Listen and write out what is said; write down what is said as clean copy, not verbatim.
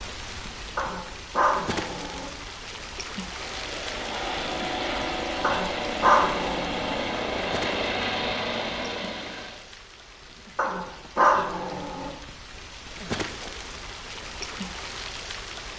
(no speech)